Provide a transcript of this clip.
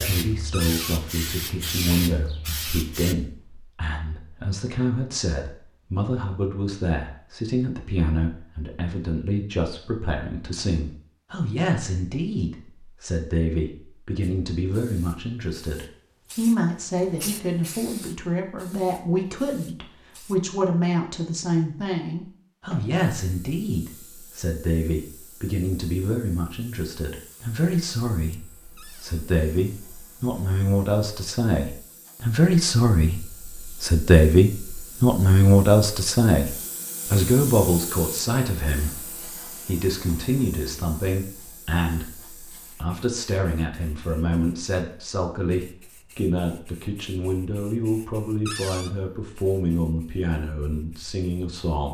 He stole softly to the kitchen window, peeped in, and, as the cow had said, Mother Hubbard was there, sitting at the piano and evidently just preparing to sing. "Oh yes, indeed," said Davy, beginning to be very much interested. "He might say that he couldn't afford the trip, or that we couldn't, which would amount to the same thing." "Oh yes, indeed," said Davy, beginning to be very much interested. "I'm very sorry," said Davy, not knowing what else to say. "I'm very sorry," said Davy, not knowing what else to say. As Gobobbles caught sight of him, he discontinued his thumping and, after staring at him for a moment, said sulkily, "In at the kitchen window you'll probably find her performing on the piano and singing a song."